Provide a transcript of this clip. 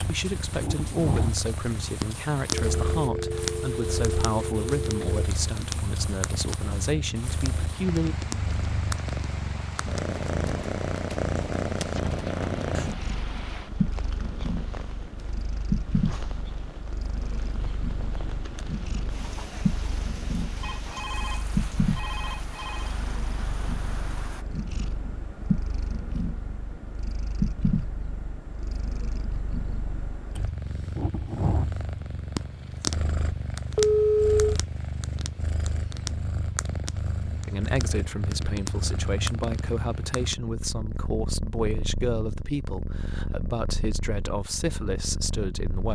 we should expect an organ so primitive in character as the heart, and with so powerful a rhythm already stamped upon its nervous organisation, to be peculiarly... exit from his painful situation by cohabitation with some coarse, boyish girl of the people, but his dread of syphilis stood in the way.